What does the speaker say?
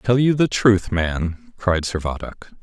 "Tell you the truth, man," cried Servadac.